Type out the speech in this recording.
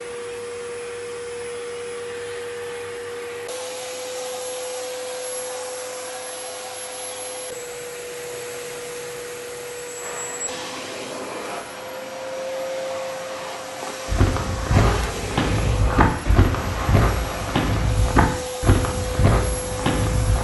(no speech)